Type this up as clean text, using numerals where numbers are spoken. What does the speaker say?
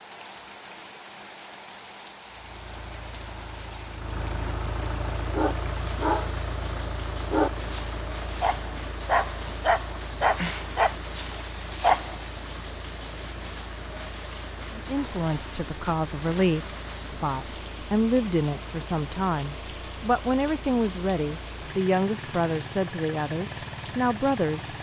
Influence to the cause of relief spot and lived in it for some time. But when everything was ready, the youngest brother said to the others, "Now, brothers,